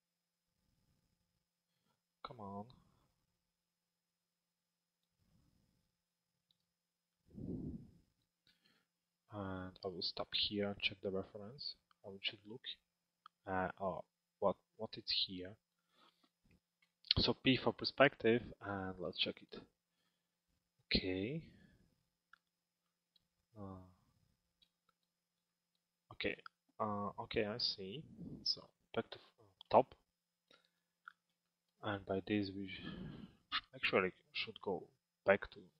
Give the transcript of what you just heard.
Come on. And I will stop here and check the reference. I should look what it's here. So P for perspective, and let's check it. Okay. Okay, I see. So back to top, and by this we actually should go back to